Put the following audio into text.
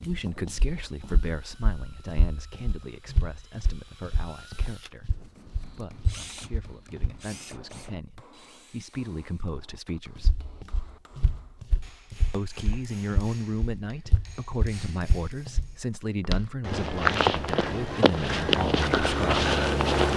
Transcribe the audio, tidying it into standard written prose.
Lucian could scarcely forbear smiling at Diana's candidly expressed estimate of her ally's character, but, fearful of giving offense to his companion, he speedily composed his features. Those keys in your own room at night, according to my orders, since Lady Dunfern was obliged to be dealt with in the manner already described.